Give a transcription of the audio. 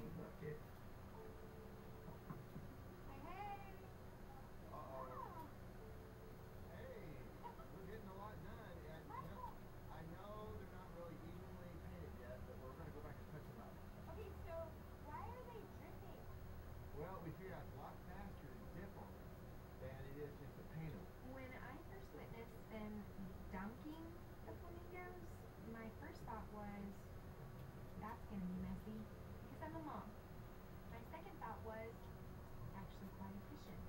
Bakit? Hey! Uh-oh. Hey! We're getting a lot done. I know they're not really evenly painted yet, but we're going to go back and touch them up. Okay, so why are they dripping? Well, we figured out it's a lot faster to dip on them than it is just to paint them. When I first witnessed them dunking the flamingos, my first thought was, that's going to be messy, because I'm a mom. My second thought was, actually quite efficient.